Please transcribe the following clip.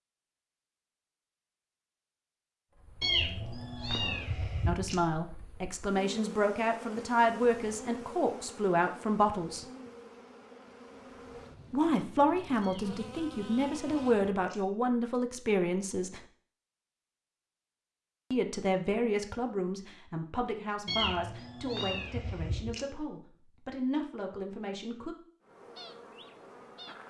Not a smile. Exclamations broke out from the tired workers and corks flew out from bottles. Why, Florrie Hamilton, to think you've never said a word about your wonderful experiences to their various clubrooms and public house bars to await declaration of the poll. But enough local information could